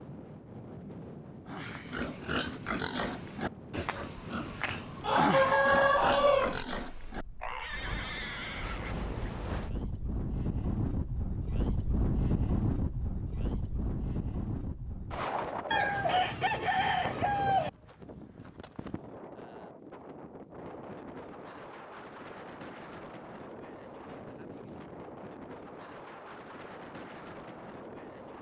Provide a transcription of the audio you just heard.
(no speech)